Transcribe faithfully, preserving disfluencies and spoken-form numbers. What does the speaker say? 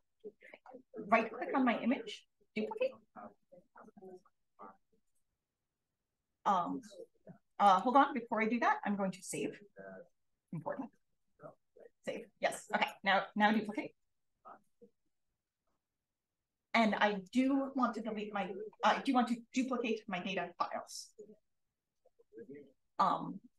right click on my image, duplicate. Um, uh, hold on, before I do that, I'm going to save. Important. Save, yes, okay, now, now duplicate. And I do want to delete my, I do want to duplicate my data files. Um,